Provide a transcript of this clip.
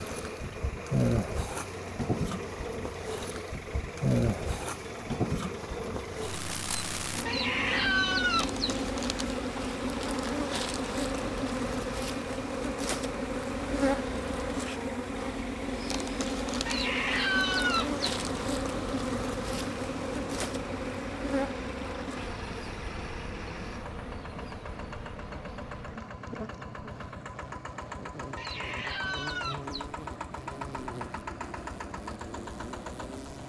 (no speech)